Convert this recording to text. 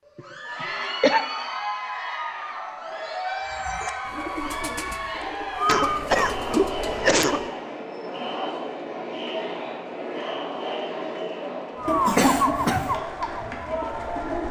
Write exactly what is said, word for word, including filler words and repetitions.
(no speech)